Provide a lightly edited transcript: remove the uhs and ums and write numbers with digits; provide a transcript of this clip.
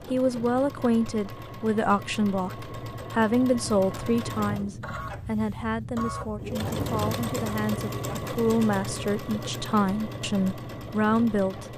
He was well acquainted with the auction block, having been sold 3 times, and had had the misfortune to fall into the hands of a cruel master each time. Round built,